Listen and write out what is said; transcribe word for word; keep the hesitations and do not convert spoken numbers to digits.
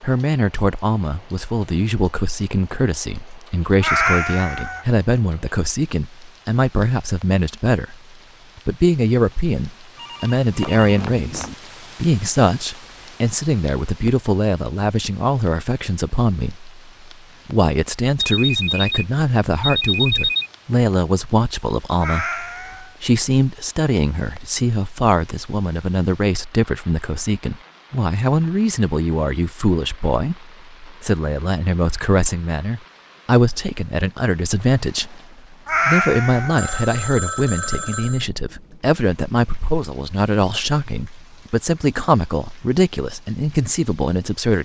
Her manner toward Alma was full of the usual Kosekin courtesy and gracious cordiality. Had I been one of the Kosekin, I might perhaps have managed better. But being a European, a man of the Aryan race, being such, and sitting there with the beautiful Layla lavishing all her affections upon me, why, it stands to reason that I could not have the heart to wound her. Layla was watchful of Alma. She seemed studying her to see how far this woman of another race differed from the Kosekin. "Why, how unreasonable you are, you foolish boy," said Layla in her most caressing manner. I was taken at an utter disadvantage. Never in my life had I heard of women taking the initiative. Evident that my proposal was not at all shocking, but simply comical, ridiculous, and inconceivable in its absurdity.